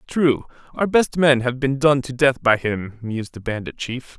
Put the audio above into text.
True, our best men have been done to death by him, mused the bandit chief.